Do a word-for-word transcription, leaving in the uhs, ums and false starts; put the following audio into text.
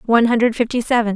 one hundred fifty-seven.